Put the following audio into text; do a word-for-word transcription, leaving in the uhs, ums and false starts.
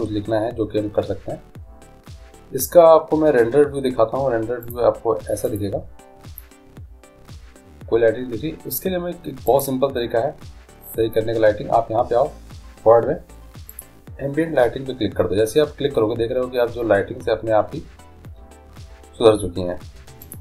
कुछ लिखना है जो कि हम कर सकते हैं। इसका आपको मैं रेंडर व्यू दिखाता हूँ। रेंडर व्यू आपको ऐसा दिखेगा, कोई लाइटिंग दिख रही। इसके लिए मैं एक बहुत सिंपल तरीका है सही करने का लाइटिंग। आप यहाँ पे आओ, फॉरवर्ड में एम्बिएंट लाइटिंग पे क्लिक कर दो। जैसे आप क्लिक करोगे देख रहे हो कि आप जो लाइटिंग से अपने आप ही सुधर चुकी हैं।